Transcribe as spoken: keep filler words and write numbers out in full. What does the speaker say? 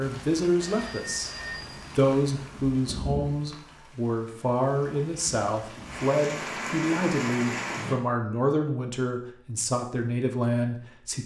Visitors left us. Those whose homes were far in the south fled delightedly from our northern winter and sought their native land.